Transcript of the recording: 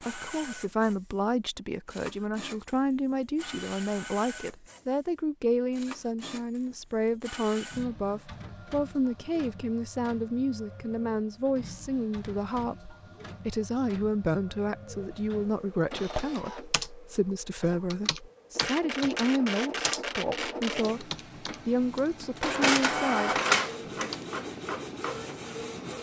Of course, if I am obliged to be a clergyman I shall try and do my duty, though I mayn't like it." There they grew gaily in the sunshine and the spray of the torrent from above, while from the cave came the sound of music and a man's voice singing to the harp. "It is I who am bound to act so that you will not regret your power," said Mr. Fairbrother. "Decidedly I am an old stork," he thought. "The young growths are pushing me aside."